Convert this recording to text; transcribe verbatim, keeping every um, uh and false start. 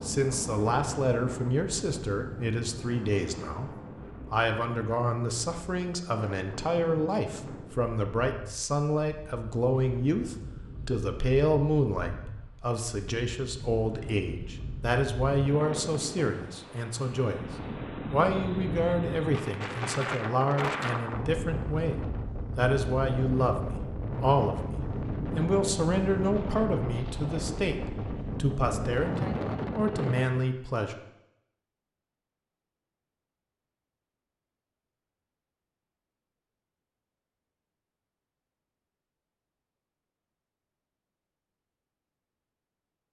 Since the last letter from your sister, it is three days now, I have undergone the sufferings of an entire life, from the bright sunlight of glowing youth to the pale moonlight of sagacious old age. That is why you are so serious and so joyous, why you regard everything in such a large and indifferent way. That is why you love me, all of me, and will surrender no part of me to the state, to posterity, or to manly pleasure.